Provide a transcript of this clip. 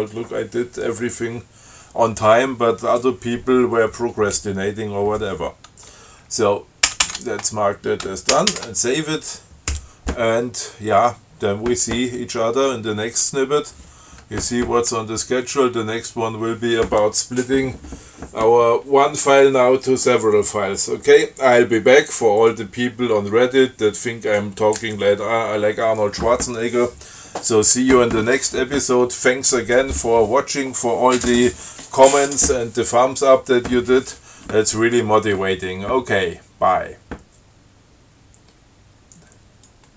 Look, I did everything on time, but other people were procrastinating or whatever. So let's mark that as done and save it. And yeah, then we see each other in the next snippet. You see what's on the schedule. The next one will be about splitting our one file now to several files. Okay, I'll be back. For all the people on Reddit that think I'm talking like Arnold Schwarzenegger. So see you in the next episode. Thanks again for watching, for all the comments and the thumbs up that you did. That's really motivating. Okay, bye.